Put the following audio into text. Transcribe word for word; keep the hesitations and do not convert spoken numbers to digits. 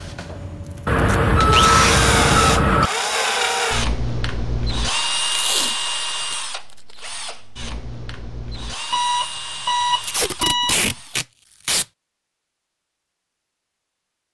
(no speech)